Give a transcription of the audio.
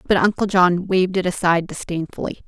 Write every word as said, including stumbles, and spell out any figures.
but Uncle John waved it aside disdainfully.